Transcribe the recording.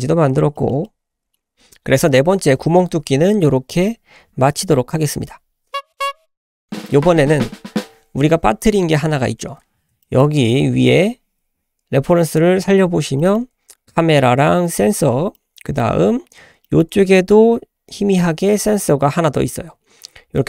도 만들었고, 그래서 네 번째 구멍 뚫기는 이렇게 마치도록 하겠습니다. 요번에는 우리가 빠뜨린 게 하나가 있죠. 여기 위에 레퍼런스를 살려보시면 카메라랑 센서, 그 다음 이쪽에도 희미하게 센서가 하나 더 있어요. 이렇게